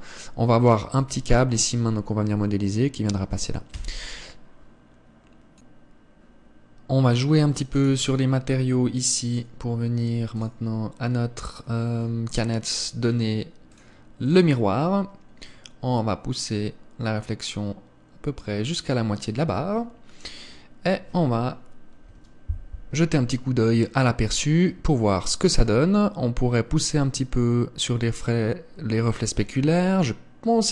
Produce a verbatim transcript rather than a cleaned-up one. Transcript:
On va avoir un petit câble ici maintenant qu'on va venir modéliser qui viendra passer là. On va jouer un petit peu sur les matériaux ici pour venir maintenant à notre euh, canette donner le miroir. On va pousser la réflexion à peu près jusqu'à la moitié de la barre. Et on va jeter un petit coup d'œil à l'aperçu pour voir ce que ça donne. On pourrait pousser un petit peu sur les, frais, les reflets spéculaires. Je pense